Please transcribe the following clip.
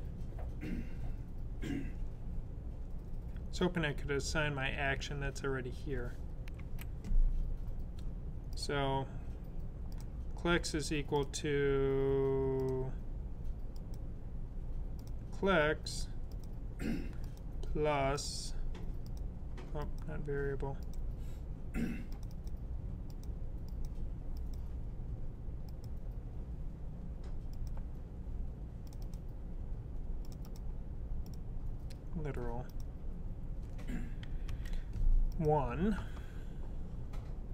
I was hoping I could assign my action that's already here. So clicks is equal to clicks plus, oh, not variable, literal 1